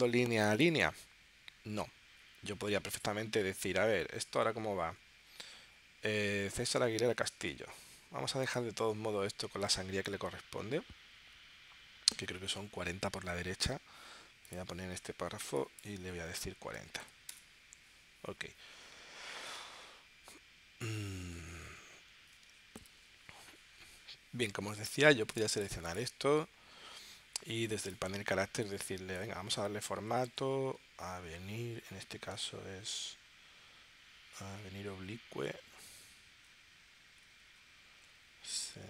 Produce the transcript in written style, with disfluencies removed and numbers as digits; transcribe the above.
línea a línea? No. Yo podría perfectamente decir, a ver, ¿esto ahora cómo va? César Aguilera Castillo. Vamos a dejar de todos modos esto con la sangría que le corresponde, que creo que son 40 por la derecha. Voy a poner en este párrafo y le voy a decir 40. Ok. Bien, como os decía, yo podría seleccionar esto y desde el panel carácter decirle, venga, vamos a darle formato, avenir, en este caso es avenir oblicue.